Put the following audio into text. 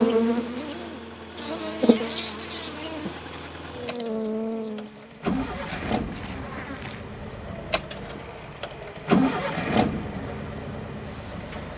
(no speech)